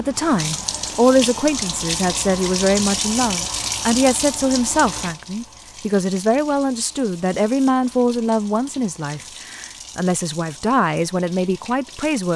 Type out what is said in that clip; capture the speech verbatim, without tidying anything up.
At the time, all his acquaintances had said he was very much in love, and he had said so himself, frankly, because it is very well understood that every man falls in love once in his life, unless his wife dies, when it may be quite praiseworthy